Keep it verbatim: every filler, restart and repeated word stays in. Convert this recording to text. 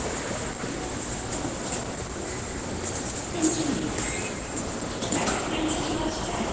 (no speech)